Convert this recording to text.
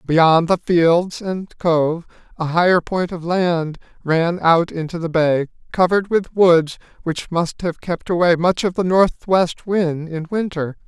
Beyond the fields and cove, a higher point of land ran out into the bay, covered with woods which must have kept away much of the northwest wind in winter.